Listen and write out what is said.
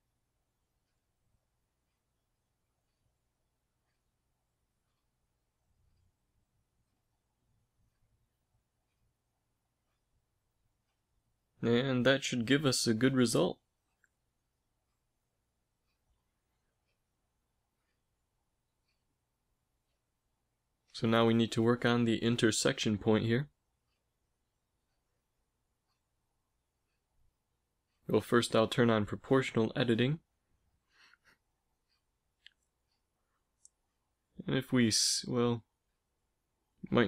And that should give us a good result. So now we need to work on the intersection point here. Well, first I'll turn on proportional editing. And if we, well, might